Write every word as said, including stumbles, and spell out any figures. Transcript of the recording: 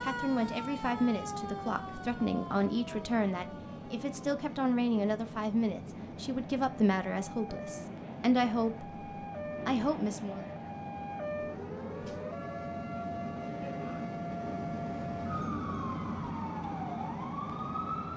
Catherine went every five minutes to the clock, threatening on each return that, if it still kept on raining another five minutes, she would give up the matter as hopeless. And I hope, I hope, Miss Moore.